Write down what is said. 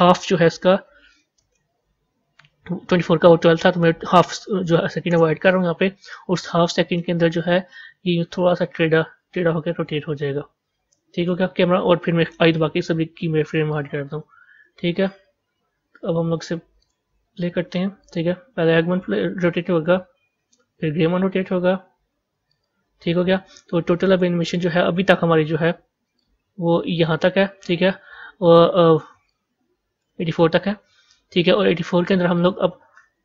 Half जो है इसका 24 का वो 12 था, तो मैं हाफ जो है सेकंड अवॉइड कर रहा हूँ यहाँ पे। उस हाफ सेकंड के अंदर जो है ये थोड़ा सा टेढ़ा होकर रोटेट हो जाएगा। ठीक हो गया कैमरा, और फिर मैं आई दबा के सभी की मैं फ्रेम हार्ड करता हूँ। ठीक है, अब हम लोग से प्ले करते हैं। ठीक है, पहले एग1 रोटेट होगा, फिर गेम1 रोटेट होगा। ठीक हो गया, तो टोटल अब एनिमेशन जो है अभी तक हमारी जो है वो यहाँ तक है। ठीक है, और 84 तक है। ठीक है, और 84 के अंदर हम लोग अब